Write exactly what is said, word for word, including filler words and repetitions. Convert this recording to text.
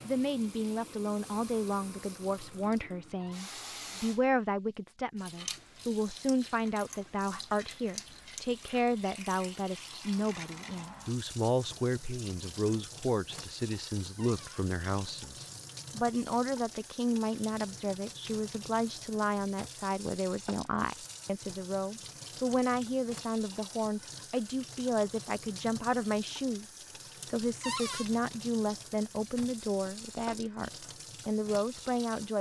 The maiden being left alone all day long, the good dwarfs warned her, saying, "Beware of thy wicked stepmother, who will soon find out that thou art here. Take care that thou lettest nobody in." Through small square panes of rose quartz the citizens looked from their houses. But in order that the king might not observe it, she was obliged to lie on that side where there was no eye, answered the roe. "For when I hear the sound of the horn, I do feel as if I could jump out of my shoes." So his sister could not do less than open the door with a heavy heart, and the roe sprang out joyfully.